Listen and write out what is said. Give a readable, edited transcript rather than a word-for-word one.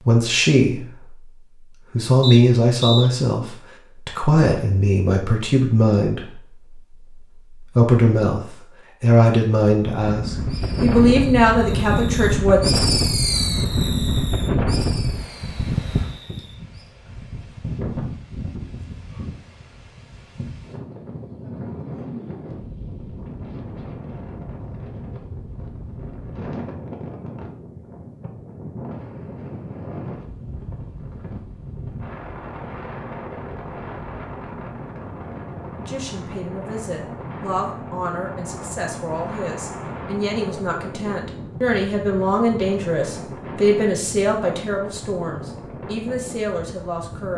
Whence she, who saw me as I saw myself, to quiet in me my perturbed mind, opened her mouth, ere I did mind to ask. We believe now that the Catholic Church would... magician paid him a visit. Love, honor, and success were all his, and yet he was not content. The journey had been long and dangerous. They had been assailed by terrible storms. Even the sailors had lost courage.